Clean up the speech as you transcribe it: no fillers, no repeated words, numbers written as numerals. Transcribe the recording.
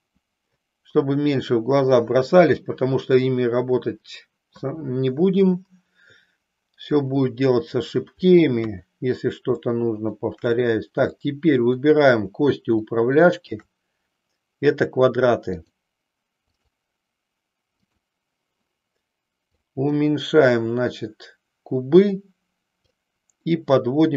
чтобы меньше в глаза бросались, потому что ими работать не будем. Все будет делаться шипкеями, если что-то нужно, повторяюсь. Так, теперь выбираем кости управляшки. Это квадраты. Уменьшаем, значит, кубы и подводим